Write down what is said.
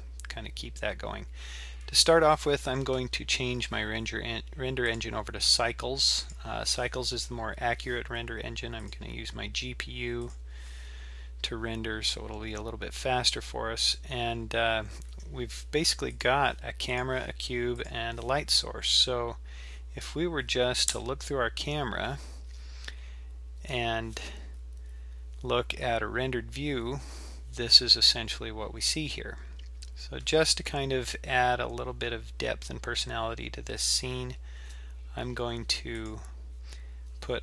kind of keep that going. To start off with, I'm going to change my render engine over to Cycles. Cycles is the more accurate render engine. I'm going to use my GPU to render, so it'll be a little bit faster for us. And we've basically got a camera, a cube, and a light source. So if we were just to look through our camera and look at a rendered view, this is essentially what we see here. So just to kind of add a little bit of depth and personality to this scene, I'm going to put